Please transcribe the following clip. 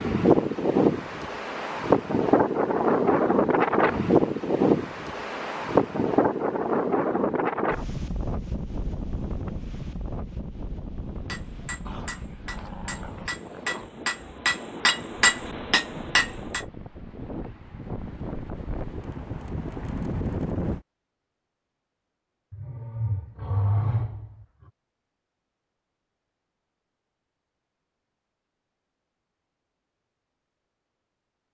(no speech)